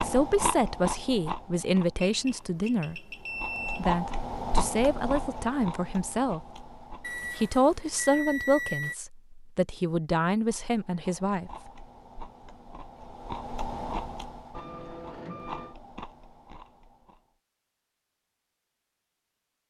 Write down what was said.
So beset was he with invitations to dinner that, to save a little time for himself, he told his servant Wilkins that he would dine with him and his wife.